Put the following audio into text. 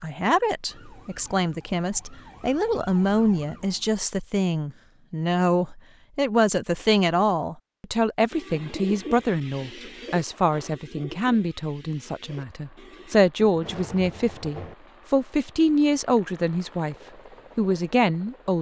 "I have it!" exclaimed the chemist. "A little ammonia is just the thing." No, it wasn't the thing at all. Tell everything to his brother-in-law, as far as everything can be told in such a matter. Sir George was near 50, full 15 years older than his wife, who was again older